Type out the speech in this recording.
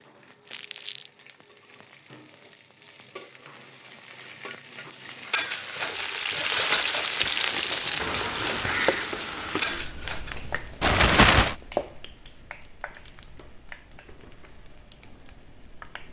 (no speech)